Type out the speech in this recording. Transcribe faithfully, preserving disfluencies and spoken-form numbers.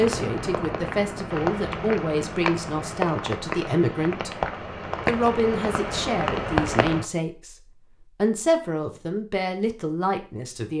Associated with the festival that always brings nostalgia to the emigrant, the robin has its share of these namesakes, and several of them bear little likeness to the